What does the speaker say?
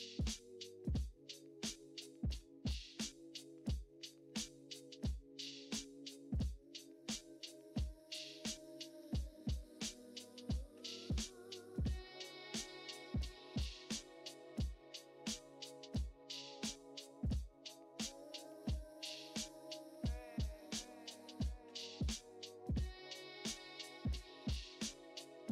(no speech)